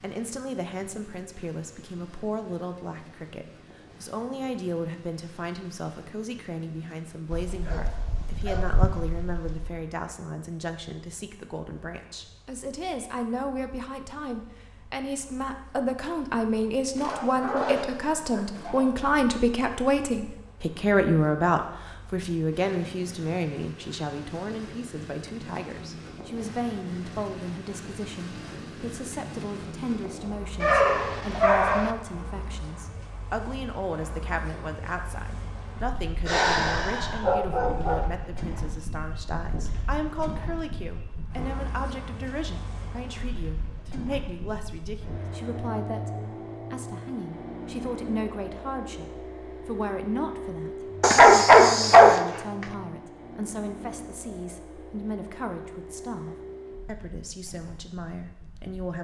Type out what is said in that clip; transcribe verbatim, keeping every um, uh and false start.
And instantly the handsome Prince Peerless became a poor little black cricket, whose only ideal would have been to find himself a cozy cranny behind some blazing hearth, if he had not luckily remembered the Fairy Douceline's injunction to seek the golden branch. As it is, I know we're behind time, and his ma- uh, the Count, I mean, is not one who is accustomed or inclined to be kept waiting. Take care what you are about, for if you again refuse to marry me, she shall be torn in pieces by two tigers. She was vain and bold in her disposition, yet susceptible of the tenderest emotions, and of the most melting affections. Ugly and old as the cabinet was outside, nothing could have been more rich and beautiful than what met the prince's astonished eyes. I am called Curlicue, and am an object of derision. I entreat you to make me less ridiculous. She replied that, as for hanging, she thought it no great hardship, for were it not for that, she would turn pirate, and so infest the seas, and men of courage would starve. Shepherdess you so much admire, and you will have